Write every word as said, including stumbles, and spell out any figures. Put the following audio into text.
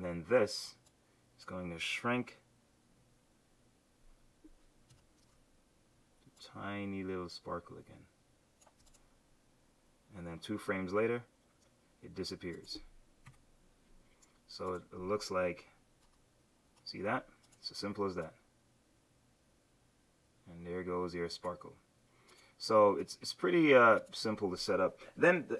And then this is going to shrink to tiny little sparkle again. And then two frames later, it disappears. So it, it looks like, see that? It's as simple as that. And there goes your sparkle. So it's it's pretty uh, simple to set up. Then